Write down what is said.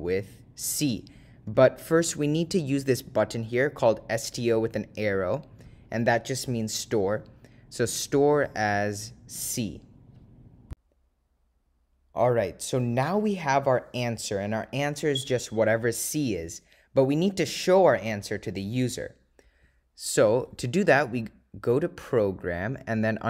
with C. But first we need to use this button here called STO with an arrow, and that just means store. So store as C. Alright, so now we have our answer, and our answer is just whatever C is, but we need to show our answer to the user. So to do that, we go to Program, and then